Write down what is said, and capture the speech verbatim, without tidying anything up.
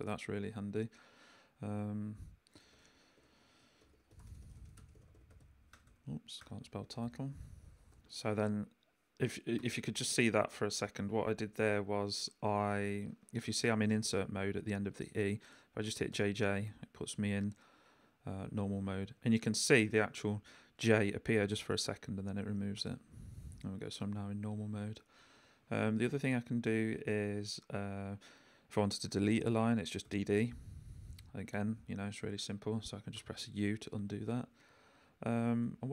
So that's really handy. Um, oops, can't spell title. So then if if you could just see that for a second, what I did there was I, if you see I'm in insert mode at the end of the E, if I just hit J J, it puts me in uh, normal mode. And you can see the actual J appear just for a second and then it removes it. There we go, so I'm now in normal mode. Um, the other thing I can do is, uh, if I wanted to delete a line, it's just D D. Again, you know, it's really simple, so I can just press U to undo that. Um,